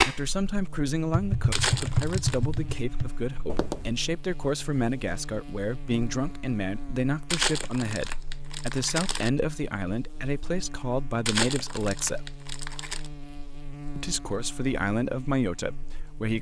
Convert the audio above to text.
After some time cruising along the coast, the pirates doubled the Cape of Good Hope and shaped their course for Madagascar, where, being drunk and mad, they knocked their ship on the head, at the south end of the island, at a place called by the natives Alexa. His course for the island of Mayotta, where he